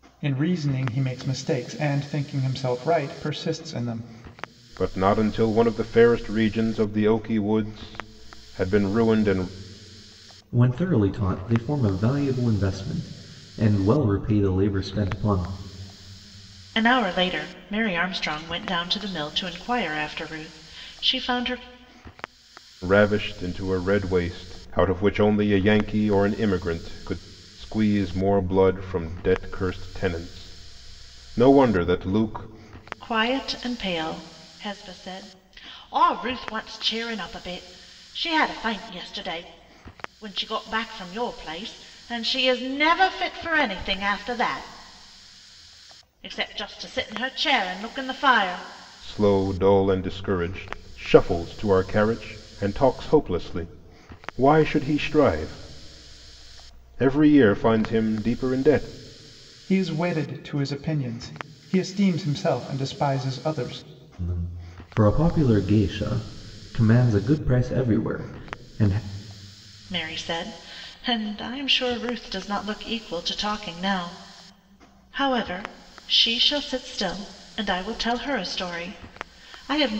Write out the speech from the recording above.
In reasoning he makes mistakes, and, thinking himself right, persists in them. But not until one of the fairest regions of the Oki woods had been ruined and... When thoroughly taught, they form a valuable investment, and well repay the labor spent upon them. An hour later, Mary Armstrong went down to the mill to inquire after Ruth. She found her ravished into a red waste, out of which only a Yankee or an immigrant could squeeze more blood from debt-cursed tenants. No wonder that Luke, quiet and pale, Hesba said, "Oh, Ruth wants cheering up a bit. She had a faint yesterday when she got back from your place, and she is never fit for anything after that, except just to sit in her chair and look in the fire." Slow, dull, and discouraged, shuffles to our carriage and talks hopelessly. Why should he strive? Every year finds him deeper in debt. He is wedded to his opinions. He esteems himself and despises others. For a popular geisha commands a good price everywhere, and... Mary said, and I am sure Ruth does not look equal to talking now. However, she shall sit still, and I will tell her a story. I have